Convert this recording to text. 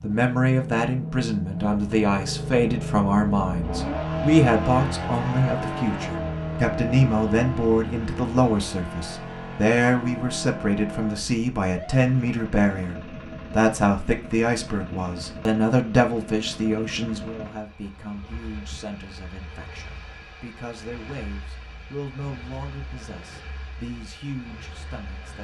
The memory of that imprisonment under the ice faded from our minds. We had thoughts only of the future. Captain Nemo then bored into the lower surface. There we were separated from the sea by a 10-meter barrier. That's how thick the iceberg was. Another devilfish, the oceans will have become huge centers of infection, because their waves will no longer possess these huge stomachs that